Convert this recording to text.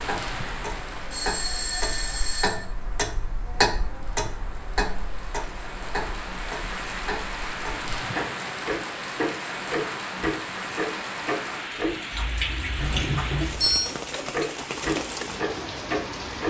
(no speech)